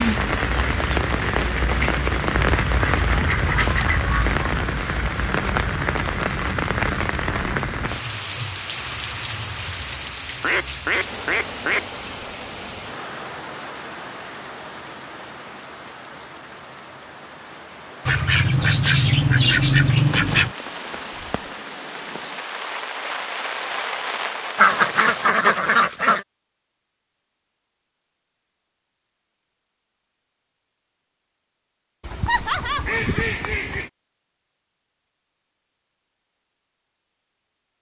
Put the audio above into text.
(no speech)